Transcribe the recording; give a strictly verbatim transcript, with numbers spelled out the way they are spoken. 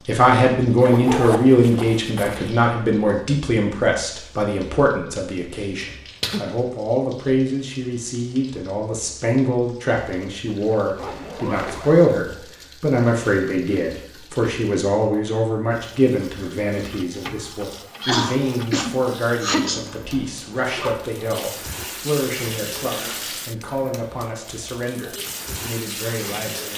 If I had been going into a real engagement, I could not have been more deeply impressed by the importance of the occasion. I hope all the praises she received and all the spangled trappings she wore did not spoil her, but I'm afraid they did, for she was always overmuch given to the vanities of this world. In vain the four guardians of the peace rushed up the hill, flourishing their clubs and calling upon us to surrender. It made it very lively.